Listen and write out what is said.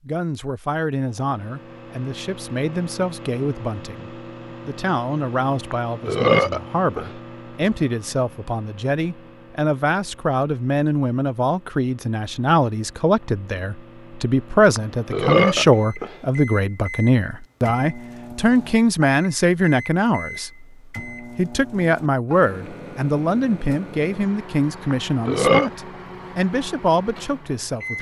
Guns were fired in his honor, and the ships made themselves gay with bunting. The town, aroused by all this noise in the harbor, emptied itself upon the jetty, and a vast crowd of men and women of all creeds and nationalities collected there to be present at the coming ashore of the great buccaneer. I turned king's man and save your neck and ours. He took me at my word, and the London pimp gave him the king's commission on the spot, and Bishop all but choked himself with